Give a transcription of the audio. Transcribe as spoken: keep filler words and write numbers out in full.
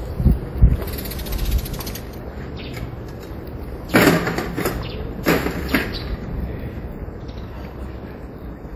(no speech)